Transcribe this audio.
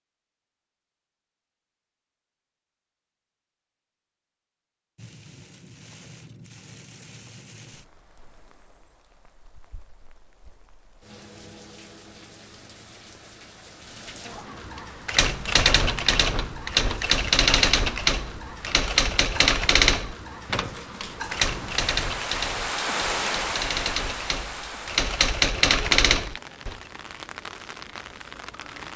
(no speech)